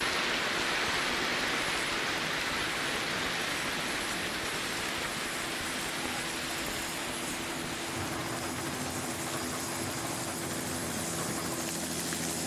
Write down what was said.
(no speech)